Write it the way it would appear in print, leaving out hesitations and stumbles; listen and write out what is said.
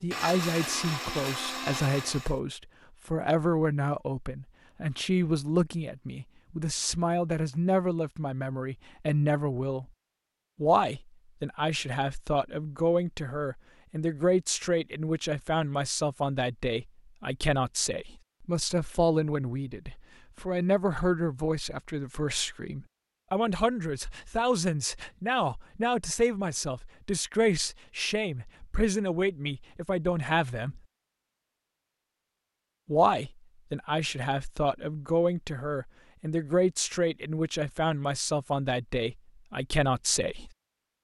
The eyesight seemed close, as I had supposed. Forever were now open, and she was looking at me with a smile that has never left my memory and never will. Why, then I should have thought of going to her in the great strait in which I found myself on that day, I cannot say. Must have fallen when we did, for I never heard her voice after the first scream. I want hundreds, thousands, now to save myself. Disgrace, shame, prison await me if I don't have them. Why, then I should have thought of going to her in the great strait in which I found myself on that day, I cannot say.